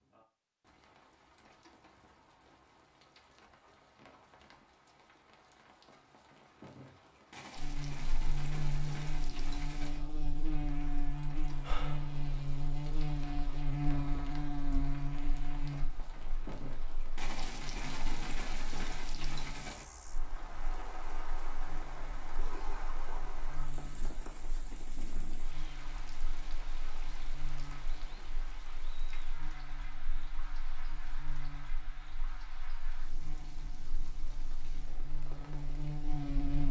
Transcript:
(no speech)